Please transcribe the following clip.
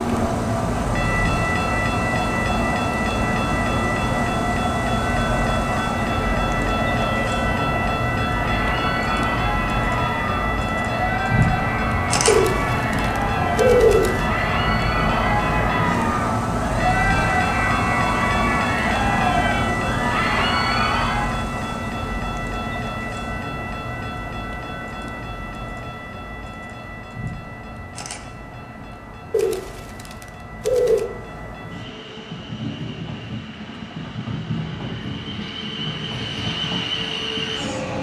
(no speech)